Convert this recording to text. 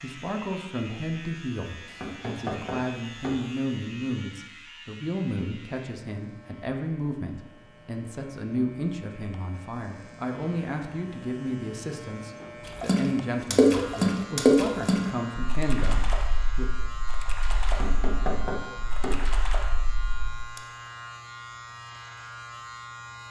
She sparkles from head to heel, and she's clad in million moons. The real moon catches him at every movement, and sets a new inch of him on fire. I only ask you to give me the assistance that any gentleman would prefer to come from Canada.